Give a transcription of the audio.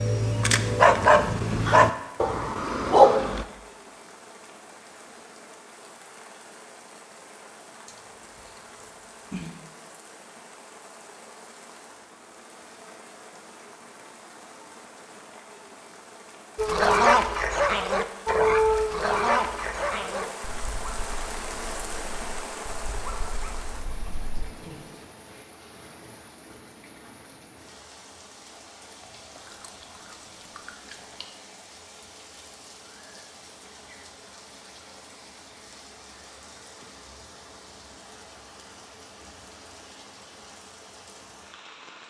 (no speech)